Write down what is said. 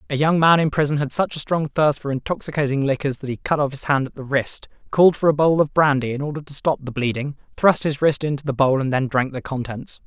A young man in prison had such a strong thirst for intoxicating liquors that he cut off his hand at the wrist, called for a bowl of brandy in order to stop the bleeding, thrust his wrist into the bowl and then drank the contents.